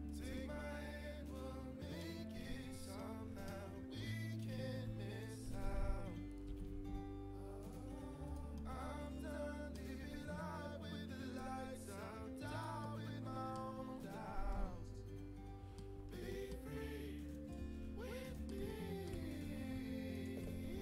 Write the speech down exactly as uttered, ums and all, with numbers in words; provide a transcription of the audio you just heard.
Take my hand, we'll make it somehow. We can't miss out. I'm done living life with the lights out, down with my own doubts. Be free with me.